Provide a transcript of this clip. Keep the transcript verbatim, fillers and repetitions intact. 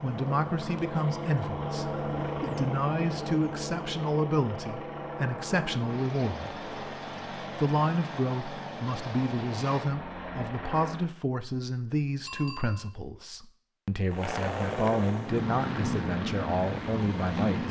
When democracy becomes infamous, it denies to exceptional ability an exceptional reward. The line of growth must be the resultant of the positive forces in these two principles. Table said Napoleon did not misadventure all only by might,